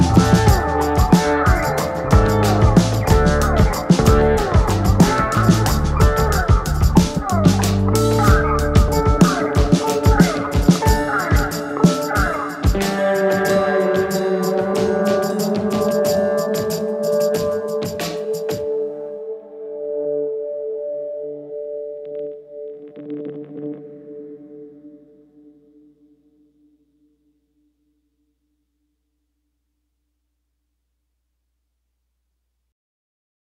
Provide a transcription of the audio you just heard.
(no speech)